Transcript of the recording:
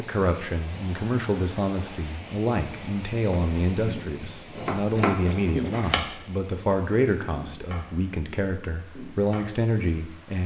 Corruption and commercial dishonesty alike entail on the industrious not only the immediate loss, but the far greater cost of weakened character, relaxed energy, and